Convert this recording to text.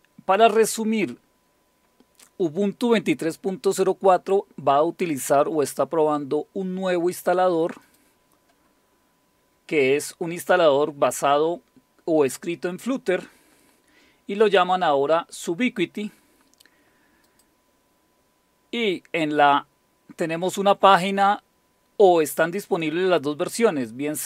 Para resumir, Ubuntu 23.04 va a utilizar o está probando un nuevo instalador que es un instalador basado o escrito en Flutter y lo llaman ahora Subiquity. Y tenemos una página o están disponibles las dos versiones, bien